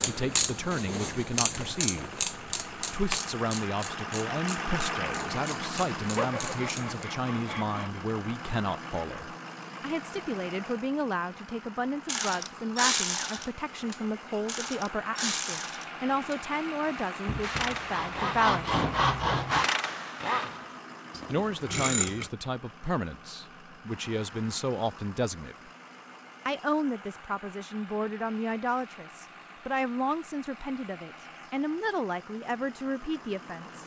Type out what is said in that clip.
He takes the turning which we cannot perceive, twists around the obstacle, and presto, is out of sight in the ramifications of the Chinese mind where we cannot follow. I had stipulated for being allowed to take abundance of rugs and wrappings as protection from the cold of the upper atmosphere, and also 10 or a dozen good-sized bags of ballast. Nor is the Chinese the type of permanence, which he has been so often designated. I own that this proposition bordered on the idolatrous, but I have long since repented of it, and am little likely ever to repeat the offense.